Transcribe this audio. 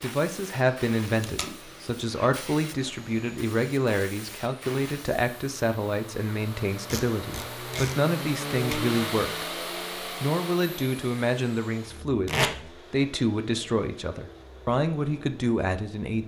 Devices have been invented, such as artfully distributed irregularities calculated to act as satellites and maintain stability. But none of these things really work. Nor will it do to imagine the rings fluid. They too would destroy each other. Trying what he could do at it in